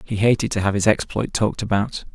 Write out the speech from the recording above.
He hated to have his exploit talked about.